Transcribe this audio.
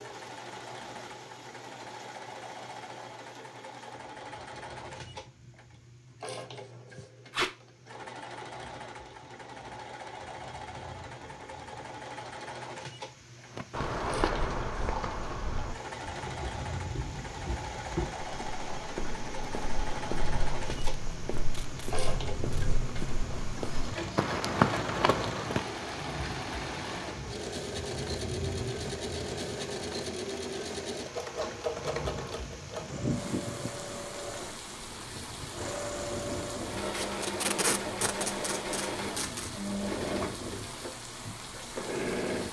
(no speech)